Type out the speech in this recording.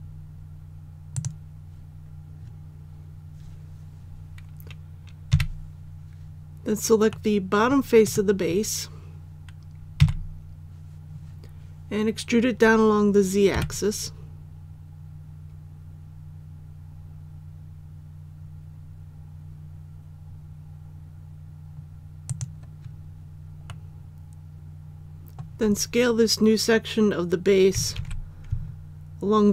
Then select the bottom face of the base and extrude it down along the Z-axis. Then scale this new section of the base along